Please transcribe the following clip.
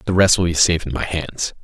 The rest will be safe in my hands.